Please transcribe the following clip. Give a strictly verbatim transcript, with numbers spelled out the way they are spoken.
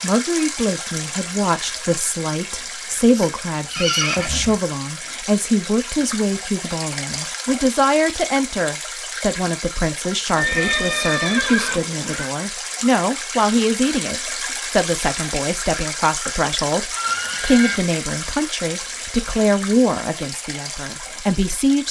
Marguerite Blakeney had watched the slight, sable-clad figure of Chauvelin as he worked his way through the ballroom. "We desire to enter," said one of the princes sharply to a servant who stood near the door. "No, while he is eating it," said the second boy, stepping across the threshold. King of the neighboring country, declare war against the emperor and besiege